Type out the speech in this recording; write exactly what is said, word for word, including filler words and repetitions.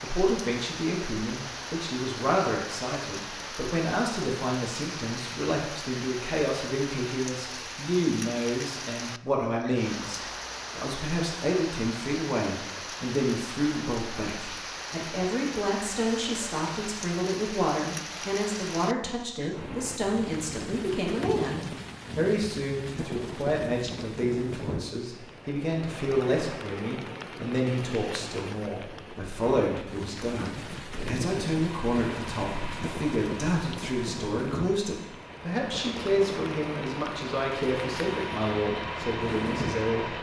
Porter ventured the opinion that she was rather excited, but when asked to define her symptoms, relapsed into a chaos of incoherence, you knows, and what do I means. I was perhaps eight or ten feet away, and then he threw the bolt back. At every black stone she stopped and sprinkled it with water, and as the water touched it, the stone instantly became a man. Very soon, through the quiet magic of these influences, he began to feel less gloomy, and then he talked still more. I followed, it was dark, but as I turned the corner at the top, a figure darted through the door and closed it. Perhaps she cares for him as much as I care for Cedric, my lord, said little Missus Errol.